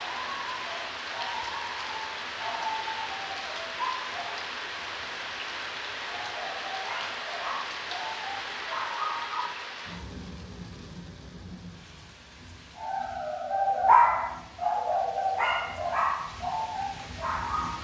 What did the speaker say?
(no speech)